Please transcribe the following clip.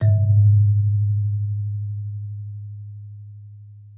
(no speech)